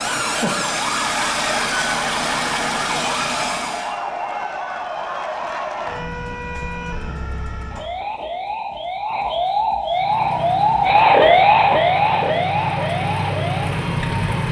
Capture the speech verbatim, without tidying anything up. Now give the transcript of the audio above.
(no speech)